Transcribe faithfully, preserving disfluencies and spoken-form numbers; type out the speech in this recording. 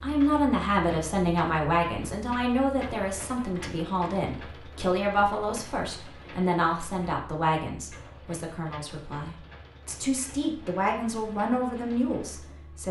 I am not in the habit of sending out my wagons until I know that there is something to be hauled in. Kill your buffaloes first, and then I'll send out the wagons, was the colonel's reply. It's too steep. The wagons will run over the mules.